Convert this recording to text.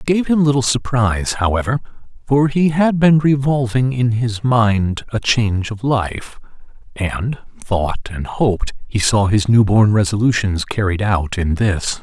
gave him little surprise, however, for he had been revolving in his mind a change of life, and thought and hoped he saw his newborn resolutions carried out in this.